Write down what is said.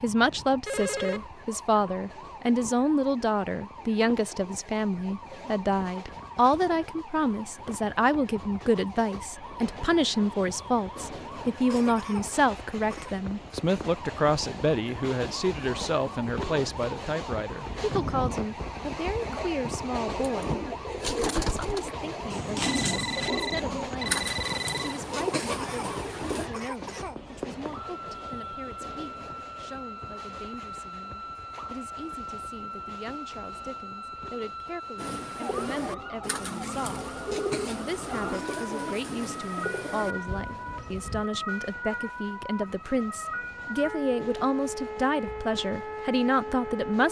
His much-loved sister, his father, and his own little daughter, the youngest of his family, had died. All that I can promise is that I will give him good advice, and punish him for his faults, if he will not himself correct them. Smith looked across at Betty, who had seated herself in her place by the typewriter. People called him a very queer small boy. He was always thinking or reading instead of playing. He was bright as a nose, which was more hooked than a parrot's beak, shone like a danger signal. It is easy to see that the young Charles Dickens noted carefully and remembered everything he saw, and this habit was of great use to him all his life. The astonishment of Bécafigue and of the prince, Guerrier would almost have died of pleasure had he not thought that it must